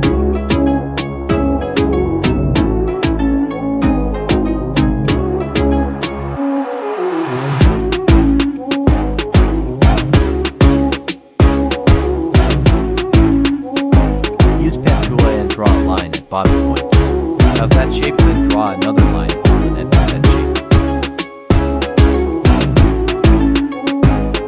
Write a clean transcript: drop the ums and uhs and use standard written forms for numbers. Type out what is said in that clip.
Use pen tool and draw a line at bottom point. Of that shape, then draw another line on the net of that shape.